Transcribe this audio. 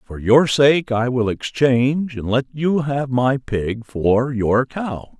For your sake I will exchange and let you have my pig for your cow."